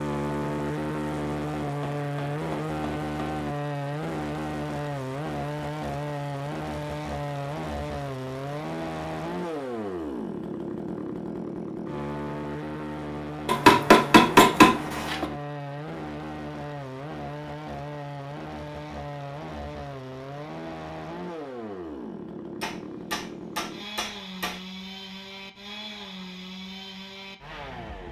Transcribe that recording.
(no speech)